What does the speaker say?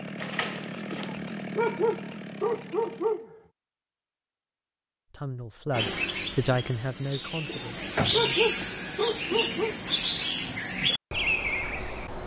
Autumnal floods that I can have no confidence.